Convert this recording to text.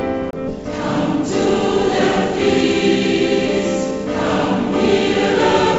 (no speech)